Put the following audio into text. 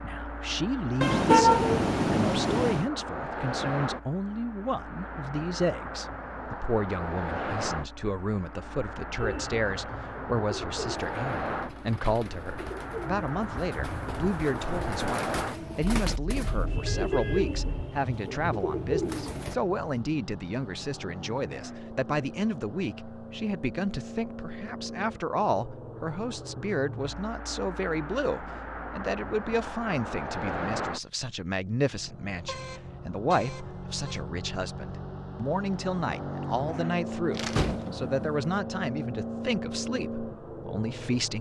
Now, she leaves the city, and our story henceforth concerns only one of these eggs. The poor young woman hastened to a room at the foot of the turret stairs, where was her sister Anne, and called to her. About a month later, Bluebeard told his wife that he must leave her for several weeks, having to travel on business. So well indeed did the younger sister enjoy this, that by the end of the week, she had begun to think perhaps after all, her host's beard was not so very blue, and that it would be a fine thing to be the mistress of such a magnificent mansion, and the wife of such a rich husband. Morning till night, and all the night through, so that there was not time even to think of sleep, only feasting